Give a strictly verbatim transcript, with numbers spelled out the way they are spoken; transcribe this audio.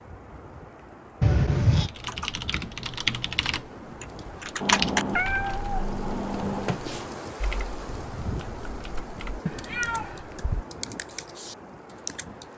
(no speech)